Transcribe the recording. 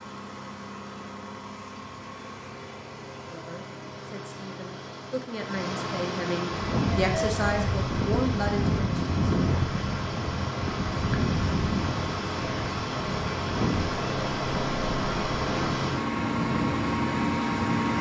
Said Stephen, looking at Main's cave, the exercise brought warm blood into her cheeks.